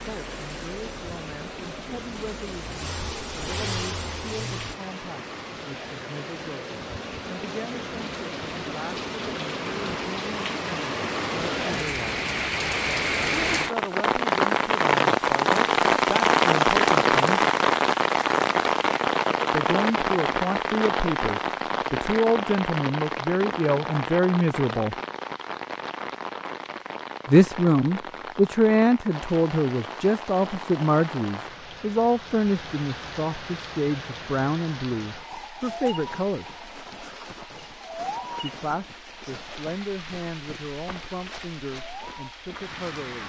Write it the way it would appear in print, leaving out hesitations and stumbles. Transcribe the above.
scope and various romance and heavy resolution, the little maid sealed a compact which was never broken, and began a friendship which lasted until an evening came of everlasting peace. This is Brother Wesley bringing to you the Honest Bible. That's the important thing. They're going through a quantity of papers. The two old gentlemen look very ill and very miserable. This room, which her aunt had told her was just opposite Marjorie's, was all furnished in the softest shades of brown and blue, her favorite colors. She clasped her slender hand with her own plump fingers and shook it heartily.